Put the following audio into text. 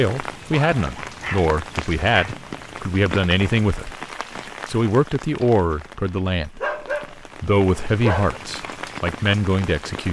We had none, nor, if we had, could we have done anything with it. So we worked at the oar toward the land, though with heavy hearts, like men going to execution.